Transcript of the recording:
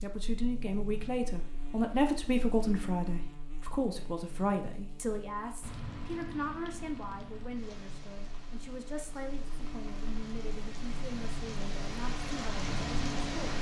The opportunity came a week later, on that never-to-be-forgotten Friday. Of course it was a Friday. Silly ass. Peter could not understand why the wind understood, and she was just slightly disappointed when he admitted he came to the nursery window not to see her.